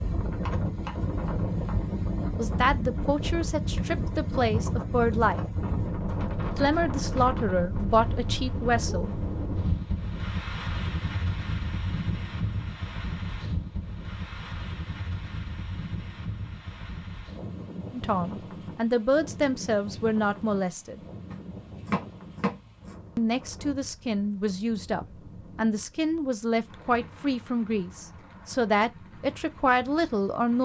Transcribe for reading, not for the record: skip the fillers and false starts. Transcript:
was that the poachers had stripped the place of bird life. Flemmer the slaughterer bought a cheap vessel. Tom, and the birds themselves were not molested. Next to the skin was used up, and the skin was left quite free from grease, so that it required little or no